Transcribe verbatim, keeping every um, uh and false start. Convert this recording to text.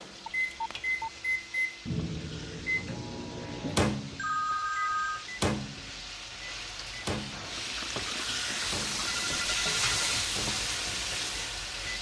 (no speech)